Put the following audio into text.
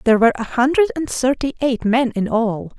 There were 138 men in all.